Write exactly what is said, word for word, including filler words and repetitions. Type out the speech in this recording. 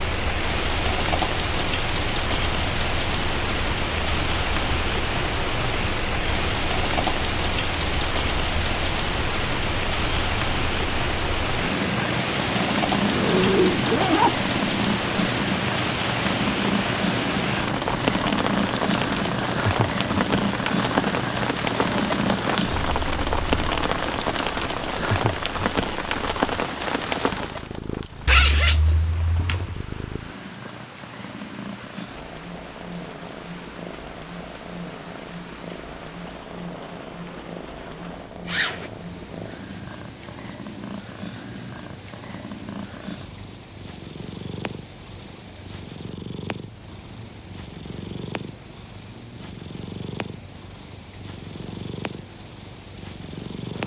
(no speech)